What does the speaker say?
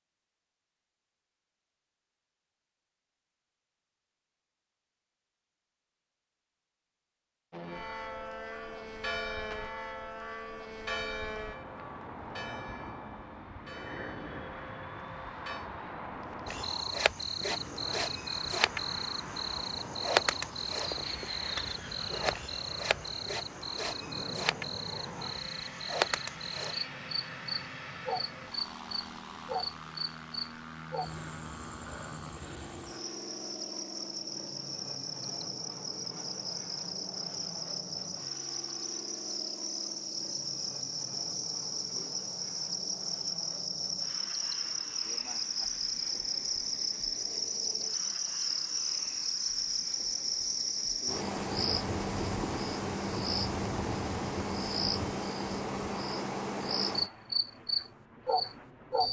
(no speech)